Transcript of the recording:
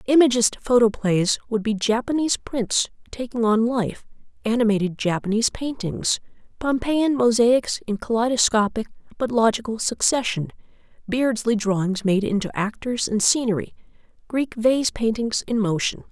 Imagist photoplays would be Japanese prints taking on life, animated Japanese paintings, Pompeian mosaics in kaleidoscopic but logical succession, Beardsley drawings made into actors and scenery, Greek vase paintings in motion.